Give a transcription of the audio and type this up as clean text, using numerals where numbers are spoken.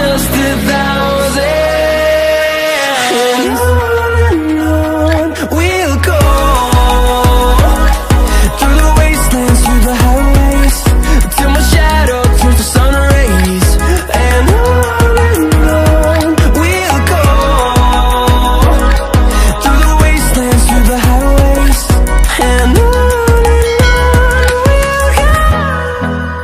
Just 1,000 and on we'll go, through the wastelands, through the highways, till my shadow turns to sun rays. And on we'll go, through the wastelands, through the highways, and on.